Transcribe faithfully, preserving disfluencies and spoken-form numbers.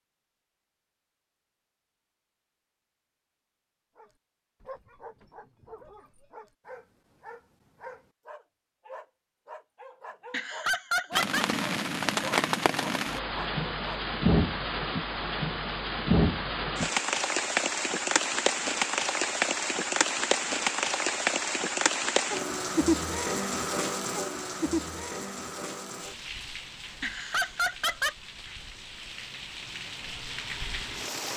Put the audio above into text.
(no speech)